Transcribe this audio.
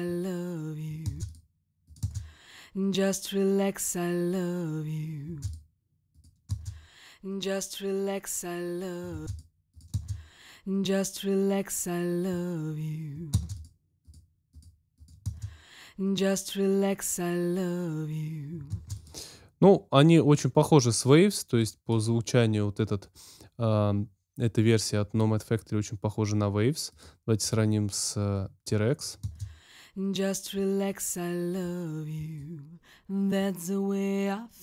I love you. Just relax, I love you. Just relax, I love. Just relax, I love you. Just relax, I love you. Ну, они очень похожи с Waves, то есть по звучанию вот эта версия от Nomad Factory очень похожа на Waves. Давайте сравним с T-Rex. Just relax, I love you. That's the way I